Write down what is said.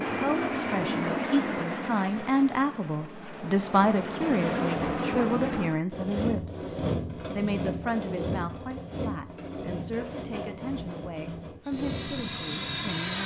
His whole expression was equally kind and affable, despite a curiously shriveled appearance of his lips. They made the front of his mouth quite flat, and served to take attention away from his pitifully thin